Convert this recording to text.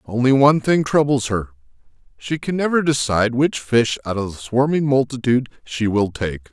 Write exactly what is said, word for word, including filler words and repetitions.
Only one thing troubles her. She can never decide which fish out of the swarming multitude she will take.